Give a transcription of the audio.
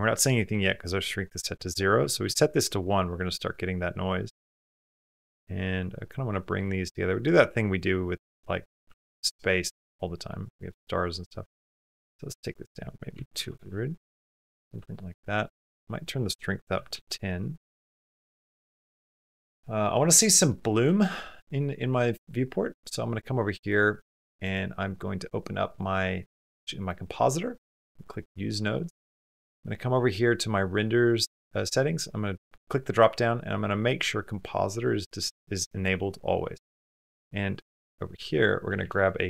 We're not saying anything yet because our strength is set to 0. So we set this to 1. We're going to start getting that noise. And I kind of want to bring these together. We do that thing we do with like space all the time. We have stars and stuff. So let's take this down, maybe 200, something like that. Might turn the strength up to 10. I want to see some bloom in my viewport. So I'm going to come over here and I'm going to open up my compositor. Click Use Nodes. I'm going to come over here to my renders settings. I'm going to click the drop down and I'm going to make sure compositor is enabled always. And over here, we're going to grab a